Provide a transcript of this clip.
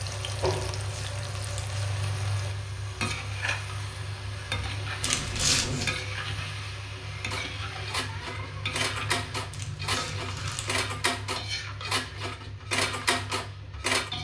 (no speech)